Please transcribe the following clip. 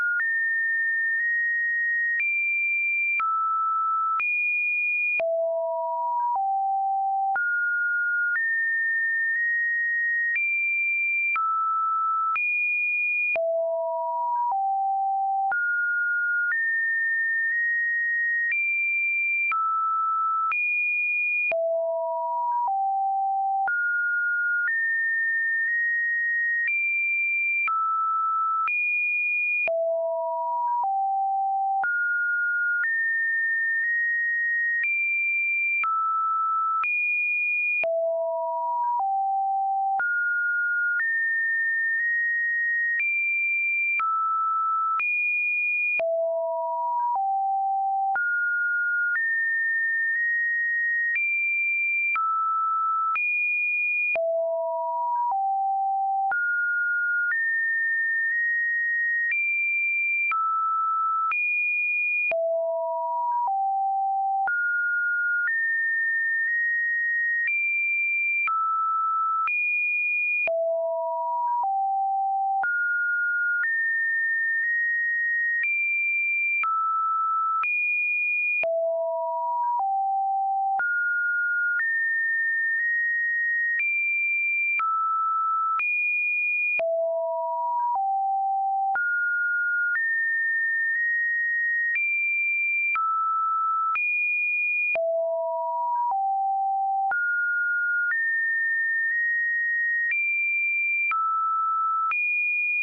(no speech)